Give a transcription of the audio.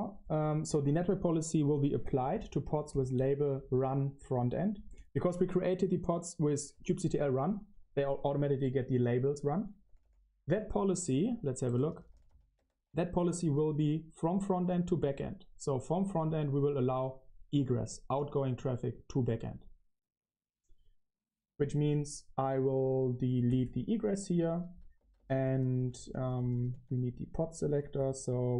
So the network policy will be applied to pods with label run frontend. Because we created the pods with kubectl run, they automatically get the labels run. That policy, let's have a look. That policy will be from frontend to backend. So from frontend, we will allow egress, outgoing traffic to backend. Which means I will delete the egress here, and we need the pod selector. So